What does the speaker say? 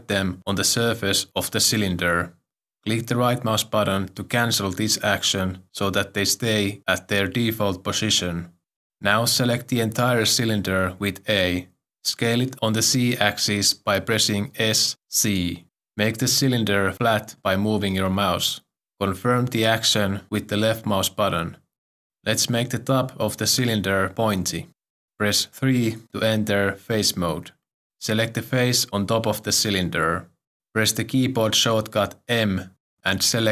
them on the surface of the cylinder. Click the right mouse button to cancel this action so that they stay at their default position. Now select the entire cylinder with A. Scale it on the Z-axis by pressing SC. Make the cylinder flat by moving your mouse. Confirm the action with the left mouse button. Let's make the top of the cylinder pointy. Press 3 to enter face mode. Select the face on top of the cylinder. Press the keyboard shortcut M and select